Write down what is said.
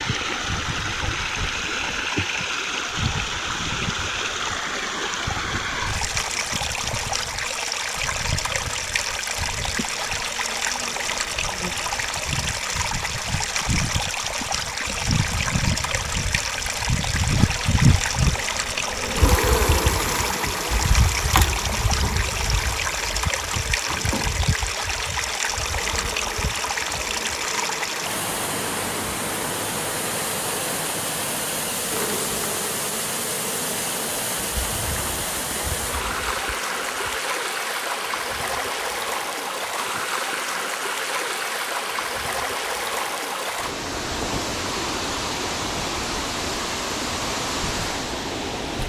(no speech)